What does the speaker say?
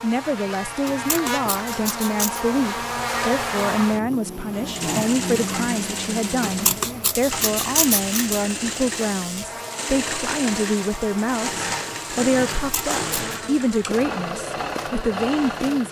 Nevertheless, there was no law against a man's belief. Therefore, a man was punished only for the crimes which he had done. Therefore, all men were on equal grounds. They cry unto thee with their mouths, while they are puffed up, even to greatness, with the vain things